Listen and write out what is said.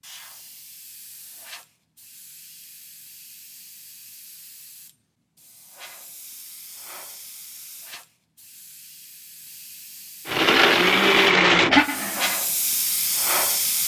(no speech)